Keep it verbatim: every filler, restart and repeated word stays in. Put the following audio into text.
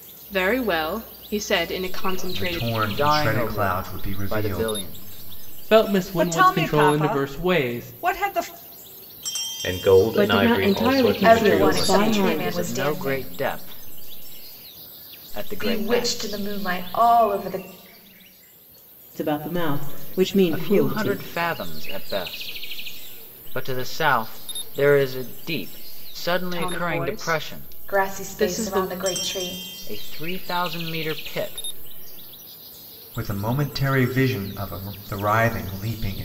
Very well, he said in a concentrated tone. The torn, shredded cloud would be revealed. By the billions. Felt Miss Winwood's control in diverse ways. What had the... And gold but and ivory also everyone except Tree-Man was no great depth. At the great bewitched to the moonlight all over the... It's about the mouth, which means a few hundred fathoms at best. But to the south, there is a deep, suddenly Tone occurring depression. Grassy space this is around the... the great tree. A three thousand meter pit. With a momentary vision of a, the writhing, leaping